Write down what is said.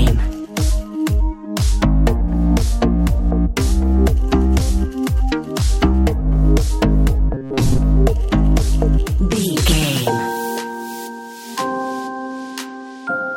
(no speech)